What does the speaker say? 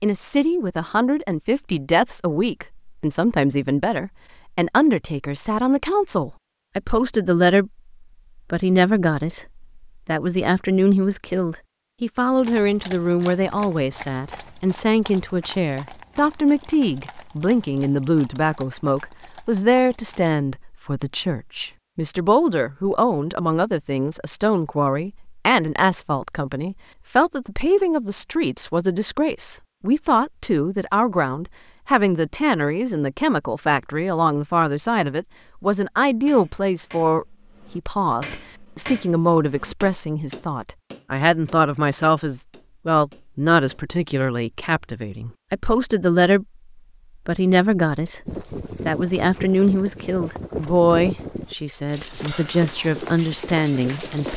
In a city with 150 deaths a week, and sometimes even better, an undertaker sat on the council. I posted the letter, but he never got it. That was the afternoon he was killed. He followed her into the room where they always sat and sank into a chair. Dr. McTeague, blinking in the blue tobacco smoke, was there to stand for the church. Mr. Boulder, who owned, among other things, a stone quarry and an asphalt company, felt that the paving of the streets was a disgrace. We thought, too, that our ground, having the tanneries and the chemical factory along the farther side of it, was an ideal place for... He paused, seeking a mode of expressing his thought. I hadn't thought of myself as, well, not as particularly captivating. I posted the letter, but he never got it. That was the afternoon he was killed. Boy, she said, with a gesture of understanding and